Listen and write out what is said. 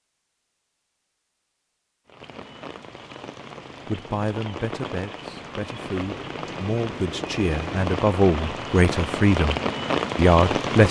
would buy them better beds, better food, more good cheer, and above all, greater freedom. Yard, less